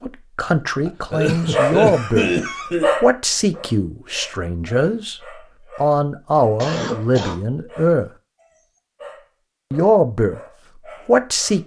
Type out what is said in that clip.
What country claims your birth? What seek you, strangers, on our Libyan earth? Your birth, what seek